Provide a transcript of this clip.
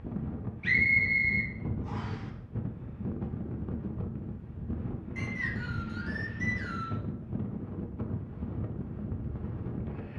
(no speech)